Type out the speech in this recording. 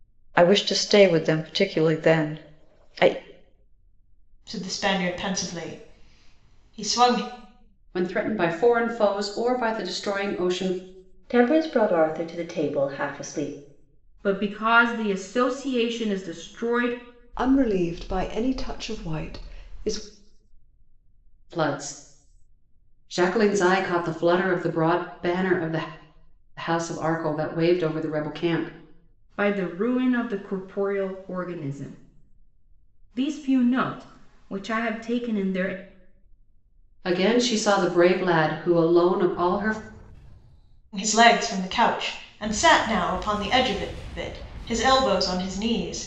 I wished to stay with them particularly then. said the Spaniard pensively. He swung when threatened by foreign foes or by the destroying ocean. Temperance brought Arthur to the table half asleep. But because the association is destroyed, unrelieved by any touch of white, is floods. Jacqueline's eye caught the flutter of the broad banner of the House of Arkell that waved over the rebel camp. By the ruin of the corporeal organism. These few note, which I have taken in their... Again she saw the brave lad who alone of all her... his legs from the couch, and sat now upon the edge of it, his elbows on his knees,